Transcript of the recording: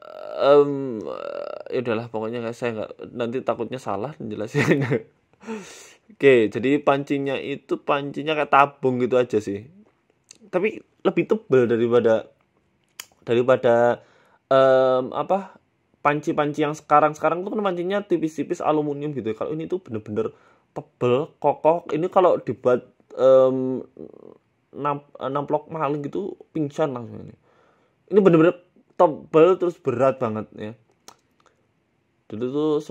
Udahlah pokoknya saya nggak, nanti takutnya salah jelasinnya. Oke, jadi pancinya kayak tabung gitu aja sih, tapi lebih tebal daripada panci-panci yang sekarang tuh kan pancinya tipis-tipis aluminium gitu. Kalau ini tuh bener-bener tebel, kokoh. Ini kalau dibuat namplok maling gitu pingsan langsung. Ini bener-bener tebel terus berat banget ya. Dulu tuh